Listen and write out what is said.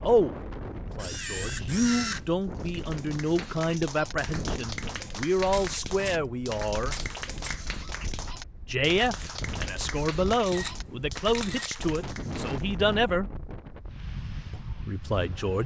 "Oh!" cried George, "you don't be under no kind of apprehension. We're all square, we are. J.F. and a score below, with a clove hitched to it, so he done ever," replied George.